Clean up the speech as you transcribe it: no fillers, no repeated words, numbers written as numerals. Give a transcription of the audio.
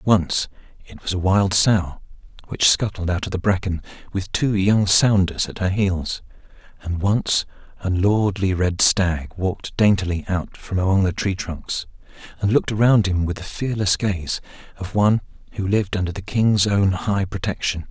Once it was a wild sow, which scuttled out of the bracken with 2 young sounders at her heels, and once a lordly red stag walked daintily out from among the tree trunks, and looked around him with the fearless gaze of one who lived under the king's own high protection.